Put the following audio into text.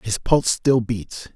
His pulse still beats.